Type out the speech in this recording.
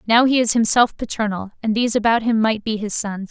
Now he is himself paternal, and these about him might be his sons.